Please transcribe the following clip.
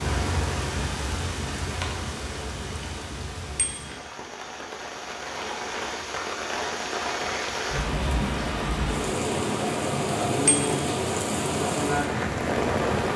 (no speech)